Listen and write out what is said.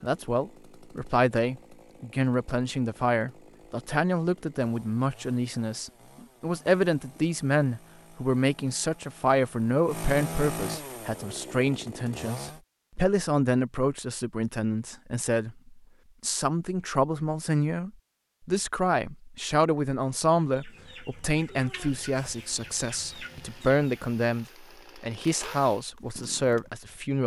"That's well," replied they, again replenishing the fire. D'Artagnan looked at them with much uneasiness. It was evident that these men, who were making such a fire for no apparent purpose, had some strange intentions. Pelisson then approached the superintendent and said, "Something troubles Monseigneur?" This cry, shouted with an ensemble, obtained enthusiastic success to burn the condemned, and his house was to serve as a funeral